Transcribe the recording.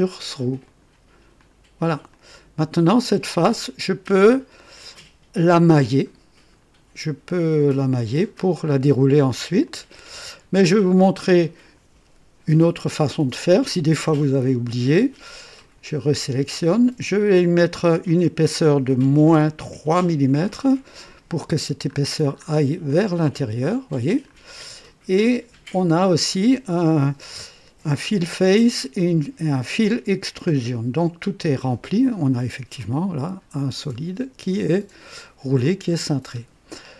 sur Through. Voilà. Maintenant, cette face, je peux la mailler. Je peux la mailler pour la dérouler ensuite. Mais je vais vous montrer une autre façon de faire. Si des fois vous avez oublié, je resélectionne. Je vais mettre une épaisseur de moins 3 mm pour que cette épaisseur aille vers l'intérieur. Voyez. Et on a aussi un fill face et un fill extrusion. Donc tout est rempli. On a effectivement là un solide qui est roulé, qui est cintré.